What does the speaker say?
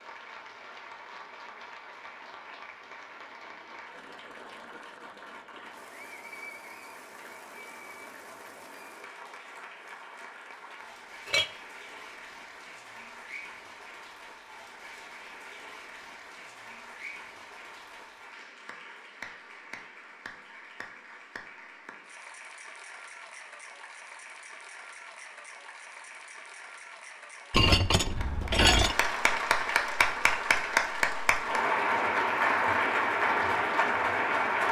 (no speech)